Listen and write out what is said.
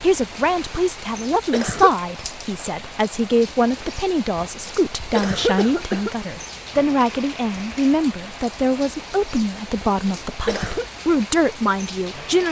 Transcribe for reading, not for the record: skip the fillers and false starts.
"Here's a grand place to have a lovely slide," he said, as he gave one of the penny dolls a scoot down the shiny tin gutter. Then Raggedy Ann remembered that there was an opening at the bottom of the pipe. "Through dirt, mind you!